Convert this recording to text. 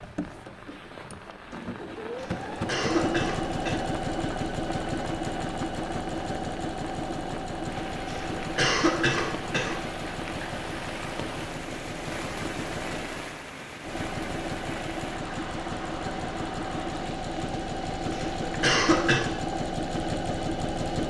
(no speech)